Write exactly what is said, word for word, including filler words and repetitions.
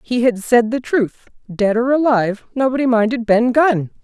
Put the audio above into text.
He had said the truth. Dead or alive, nobody minded Ben Gunn.